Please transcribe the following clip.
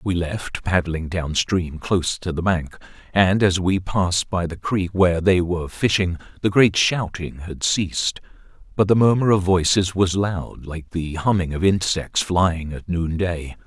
We left, paddling downstream close to the bank, and as we passed by the creek where they were fishing, the great shouting had ceased. But the murmur of voices was loud, like the humming of insects flying at noonday.